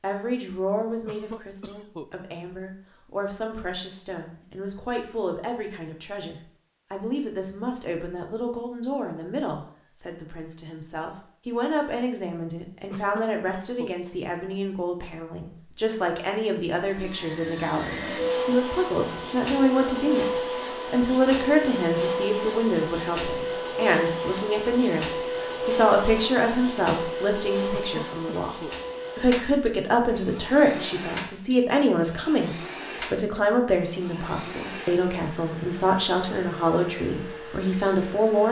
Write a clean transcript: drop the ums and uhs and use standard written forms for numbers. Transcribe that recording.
Every drawer was made of crystal, of amber, or of some precious stone, and was quite full of every kind of treasure. "I believe that this must open that little golden door in the middle," said the Prince to himself. He went up and examined it, and found that it rested against the ebony and gold panelling, just like any of the other pictures in the gallery. He was puzzled, not knowing what to do next, until it occurred to him to see if the windows would help him, and, looking at the nearest, he saw a picture of himself lifting the picture from the wall. "If I could but get up into the turret," she thought, "to see if anyone is coming!" But to climb up there seemed impossible. Edelkastel and sought shelter in a hollow tree, where he found a forlorn